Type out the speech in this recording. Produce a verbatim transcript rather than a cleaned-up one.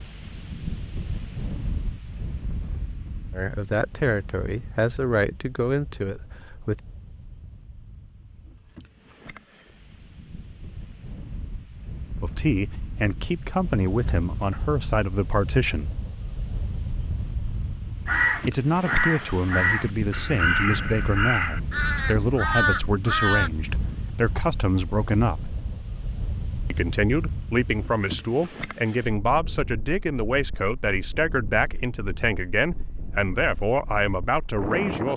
of that territory has the right to go into it with tea and keep company with him on her side of the partition. It did not appear to him that he could be the same to Miss Baker now. Their little habits were disarranged, their customs broken up. He continued, leaping from his stool and giving Bob such a dig in the waistcoat that he staggered back into the tank again, and therefore I am about to raise your